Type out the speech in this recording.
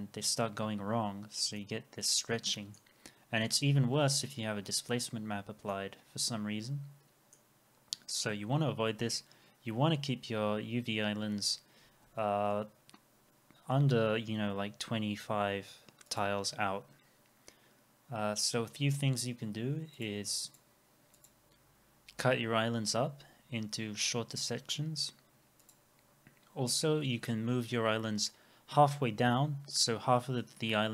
they start going wrong, so you get this stretching. And it's even worse if you have a displacement map applied for some reason. So you want to avoid this. You want to keep your UV islands under, like 25 tiles out. So a few things you can do is cut your islands up into shorter sections. Also, you can move your islands halfway down, so half of the island